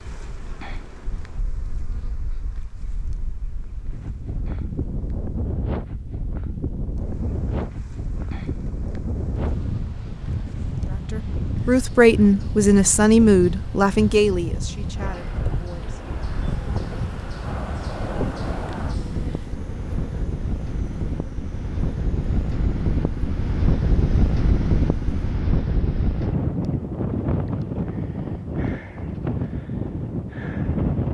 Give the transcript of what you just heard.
Ruth Brayton was in a sunny mood, laughing gaily as she chatted with the boys.